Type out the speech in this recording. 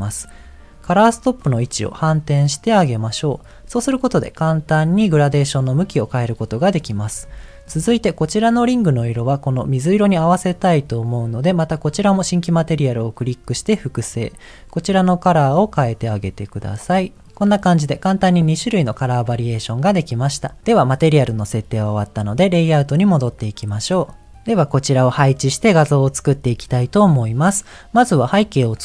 ます。カラーストップの位置を反転してあげましょう。そうすることで簡単にグラデーションの向きを変えることができます。続いてこちらのリングの色はこの水色に合わせたいと思うので、またこちらも新規マテリアルをクリックして複製。こちらのカラーを変えてあげてください。こんな感じで簡単に2種類のカラーバリエーションができました。ではマテリアルの設定は終わったのでレイアウトに戻っていきましょう。ではこちらを配置して画像を作っていきたいと思います。まずは背景を